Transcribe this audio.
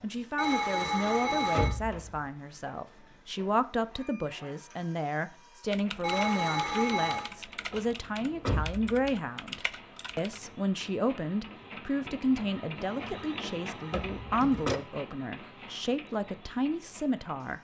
When she found that there was no other way of satisfying herself, she walked up to the bushes, and there, standing forlornly on 3 legs, was a tiny Italian greyhound. This, when she opened, proved to contain a delicately chased little envelope opener, shaped like a tiny scimitar.